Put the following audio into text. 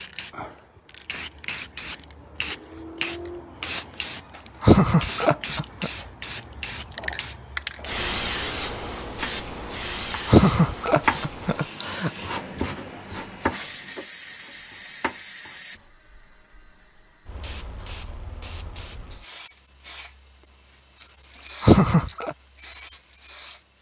(no speech)